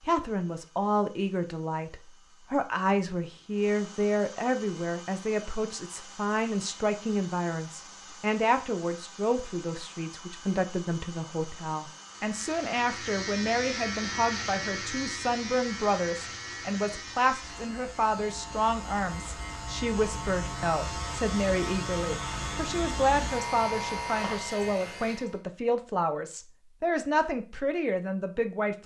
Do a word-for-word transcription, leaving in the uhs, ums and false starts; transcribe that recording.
Catherine was all eager delight. Her eyes were here, there, everywhere as they approached its fine and striking environs, and afterwards drove through those streets which conducted them to the hotel. And soon after, when Mary had been hugged by her two sunburned brothers and was clasped in her father's strong arms, she whispered, "No," said Mary eagerly, for she was glad her father should find her so well acquainted with the field flowers. "There is nothing prettier than the big white